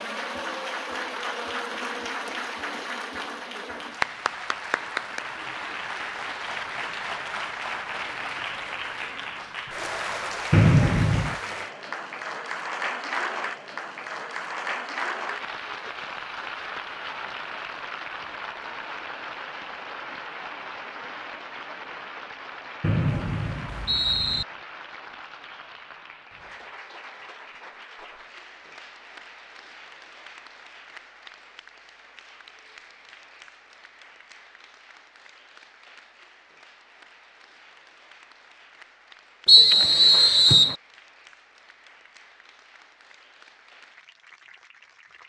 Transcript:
(no speech)